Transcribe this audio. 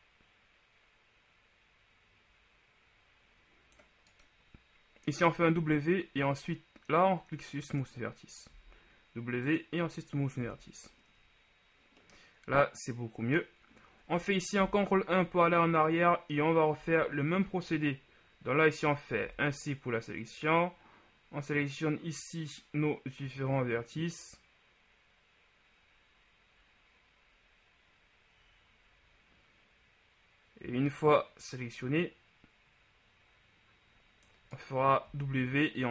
Ici on fait un W et ensuite là on clique sur Smooth Vertex. W et ensuite Smooth Vertex. Là c'est beaucoup mieux. On fait ici un CTRL 1 pour aller en arrière et on va refaire le même procédé. Donc là ici on fait ainsi pour la sélection. On sélectionne ici nos différents vertices. Et une fois sélectionné, on fera W et